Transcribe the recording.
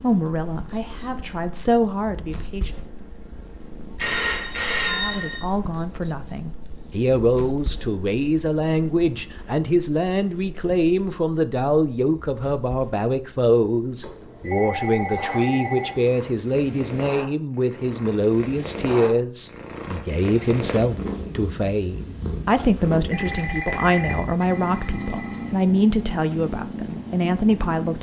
Oh, Marilla, I have tried so hard to be patient. Now it has all gone for nothing. He arose to raise a language, and his land reclaim from the dull yoke of her barbaric foes, watering the tree which bears his lady's name with his melodious tears. He gave himself to fame. I think the most interesting people I know are my rock people, and I mean to tell you about them. And Anthony Pye looked